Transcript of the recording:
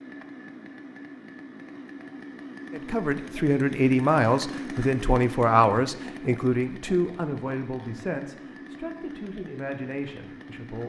It covered 380 miles within 24 hours, including 2 unavoidable descents, struck the tooth in imagination,